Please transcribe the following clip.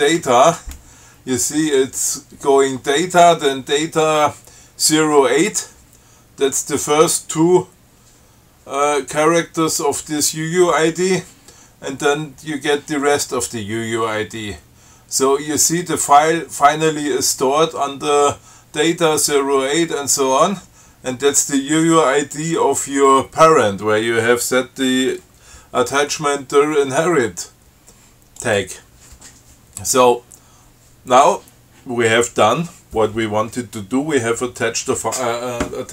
data. You see it's going data, then data 08. That's the first two characters of this UUID, and then you get the rest of the UUID. So you see the file finally is stored under data 08 and so on, and that's the UUID of your parent, where you have set the attachment dir inherit tag. So now we have done what we wanted to do. We have attached